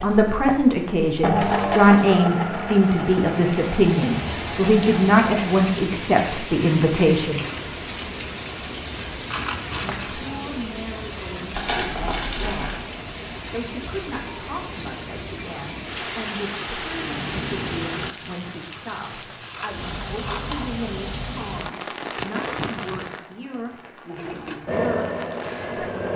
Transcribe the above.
On the present occasion, John Ames seemed to be of this opinion, for he did not at once accept the invitation. Though she could not talk much as she began, and would turn to begin when she stopped, I was hoping to remain calm. Not a word here would be observed.